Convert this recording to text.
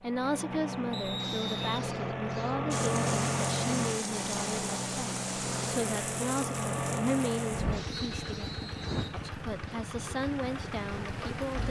And Nausicaa's mother filled a basket with all the good things that she knew her daughter loved best, so that Nausicaa and her maidens might feast together. But as the sun went down, the people